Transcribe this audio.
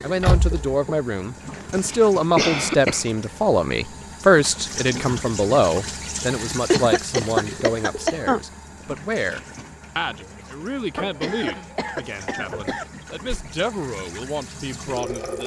I went on to the door of my room, and still a muffled step seemed to follow me. First, it had come from below, then it was much like someone going upstairs. But where? Adric, I really can't believe, began Chaplin, that Miss Devereaux will want to be brought into this